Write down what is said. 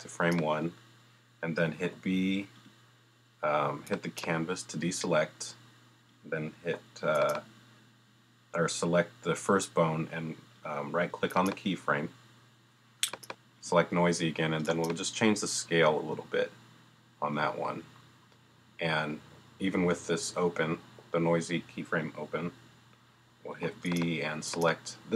to frame 1, and then hit B, hit the canvas to deselect, then hit or select the first bone and right click on the keyframe, select noisy again, and then we'll just change the scale a little bit on that one. And even with this open, the noisy keyframe open, we'll hit B and select this